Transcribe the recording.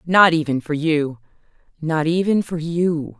Not even for you. Not even for you.